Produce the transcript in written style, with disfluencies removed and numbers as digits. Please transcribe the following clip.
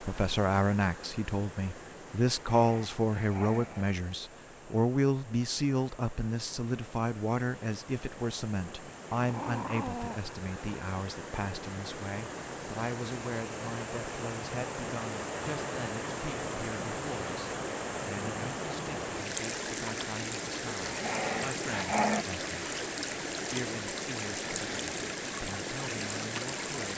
Professor Aronnax, he told me, this calls for heroic measures, or we'll be sealed up in this solidified water as if it were cement. I'm unable to estimate the hours that passed in this way, but I was aware that my death throes had begun just as its peak appeared before us, and it was distinct when it reached the dark line of the sky. "My friend," I said, "dear Enoch, see me as predicament, but until then I am your crew.